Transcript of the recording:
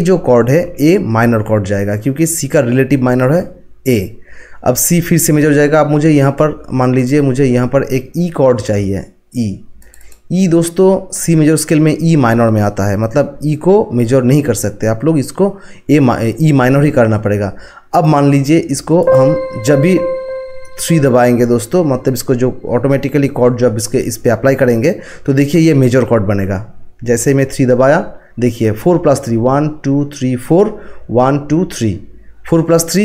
जो कॉर्ड है ए minor cord जाएगा क्योंकि सी का रिलेटिव माइनर है ए। अब सी फिर से मेजर जाएगा। अब मुझे यहाँ पर मान लीजिए मुझे यहाँ पर एक ई कॉर्ड चाहिए। ई दोस्तों सी मेजर स्केल में ई माइनर में आता है, मतलब ई को मेजर नहीं कर सकते आप लोग, इसको ई माइनर ही करना पड़ेगा। अब मान लीजिए इसको हम जब भी 3 दबाएंगे दोस्तों, मतलब इसको जो ऑटोमेटिकली कॉर्ड जब इस पर अप्लाई करेंगे तो देखिए ये मेजर कॉर्ड बनेगा। जैसे मैं 3 दबाया देखिए 4 + 3 1 2 3 4 1 2 3 4 + 3